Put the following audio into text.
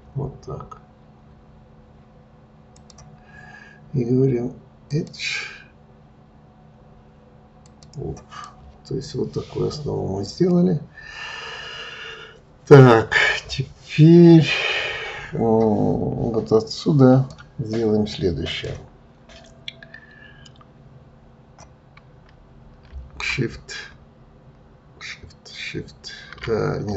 Вот так. И говорим edge. Вот. То есть вот такую основу мы сделали. Так, теперь вот отсюда сделаем следующее. Shift.